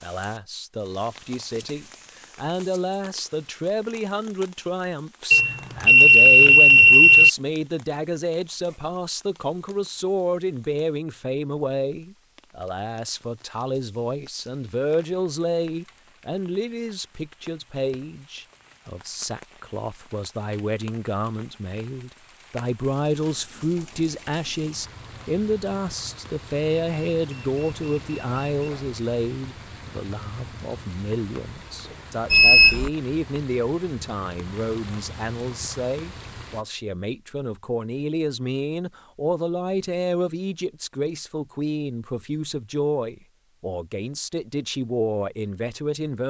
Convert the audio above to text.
Alas, the lofty city, and alas, the trebly 100 triumphs, and the day when Brutus made the dagger's edge surpass the conqueror's sword in bearing fame away. Alas for Tully's voice, and Virgil's lay, and Livy's pictured page. Of sackcloth was thy wedding garment made, thy bridal's fruit is ashes, in the dust the fair-haired daughter of the Isles is laid, the love of millions. Such have been, even in the olden time, Rhoden's annals say, whilst she a matron of Cornelia's mien, or the light air of Egypt's graceful queen, profuse of joy. Or 'gainst it did she war, inveterate in